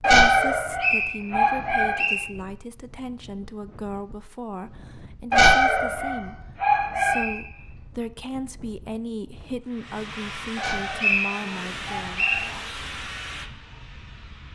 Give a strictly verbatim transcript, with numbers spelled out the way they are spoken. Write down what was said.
insists that he never paid the slightest attention to a girl before, and he says the same. So there can't be any hidden ugly feature to mar my girl.